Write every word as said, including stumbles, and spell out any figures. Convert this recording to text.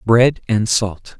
bread and salt.